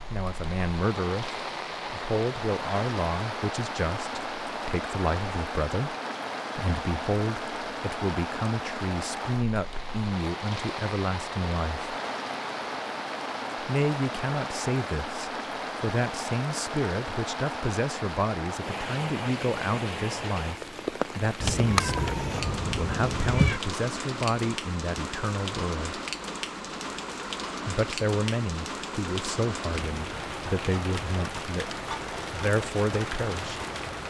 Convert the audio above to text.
Now if a man murdereth, behold, will our law, which is just, take the life of his brother? And behold, it will become a tree springing up in you unto everlasting life. Nay, ye cannot say this, for that same Spirit which doth possess your bodies at the time that ye go out of this life, that same Spirit will have power to possess your body in that eternal world. But there were many who were so hardened that they would not live. Therefore they perished.